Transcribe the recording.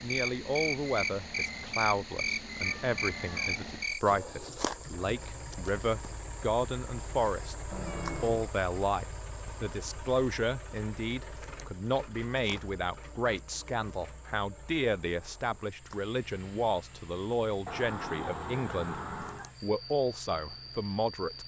Nearly all the weather is cloudless and everything is at its brightest. Lake, river, garden and forest, all their life. The disclosure, indeed, could not be made without great scandal. How dear the established religion was to the loyal gentry of England were also for moderate